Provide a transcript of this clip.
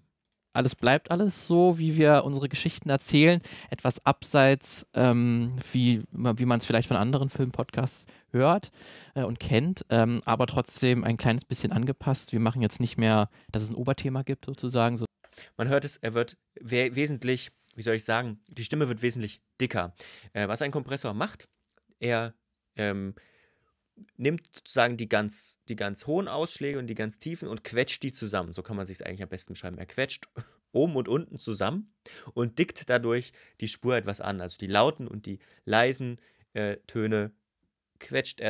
alles bleibt alles so, wie wir unsere Geschichten erzählen, etwas abseits, wie man es vielleicht von anderen Filmpodcasts hört und kennt, aber trotzdem ein kleines bisschen angepasst. Wir machen jetzt nicht mehr, dass es ein Oberthema gibt sozusagen. So. Man hört es, er wird wesentlich, wie soll ich sagen, die Stimme wird wesentlich dicker. Was ein Kompressor macht, er nimmt sozusagen die ganz hohen Ausschläge und die ganz tiefen und quetscht die zusammen. So kann man sich es eigentlich am besten beschreiben. Er quetscht oben und unten zusammen und dickt dadurch die Spur etwas an. Also die lauten und die leisen Töne quetscht er